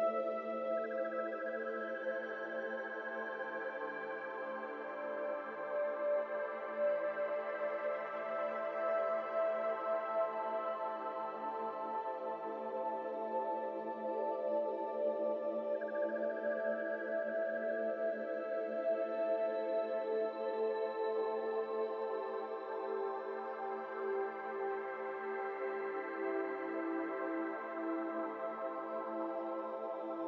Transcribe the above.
(no speech)